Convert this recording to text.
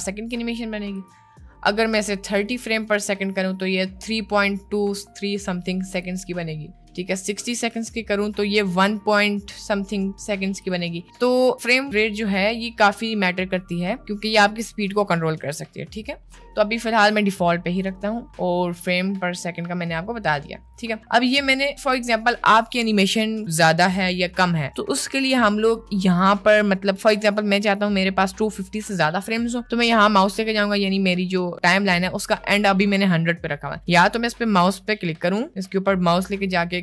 Second की animation बनेगी। अगर मैं इसे 30 फ्रेम पर सेकंड करूँ तो ये 3.23 समथिंग सेकंड्स की बनेगी। ठीक है, 60 सेकंड्स की करूँ तो ये 1 समथिंग सेकंड्स की बनेगी। तो फ्रेम रेट जो है ये काफ़ी मैटर करती है क्योंकि ये आपकी स्पीड को कंट्रोल कर सकती है। ठीक है, तो अभी फिलहाल मैं डिफॉल्ट पे ही रखता हूँ और फ्रेम पर सेकंड का मैंने आपको बता दिया। ठीक है, अब ये मैंने फॉर एग्जांपल आपकी एनिमेशन ज़्यादा है या कम है तो उसके लिए हम लोग यहाँ पर मतलब फॉर एग्जांपल मैं चाहता हूँ मेरे पास 250 से ज़्यादा फ्रेम्स हो तो मैं यहाँ माउस लेके जाऊँगा, यानी मेरी जो टाइम लाइन है उसका एंड अभी मैंने 100 पे रखा हुआ है। या तो मैं इस पे माउस पे क्लिक करूँ, इसके ऊपर माउस लेके जाके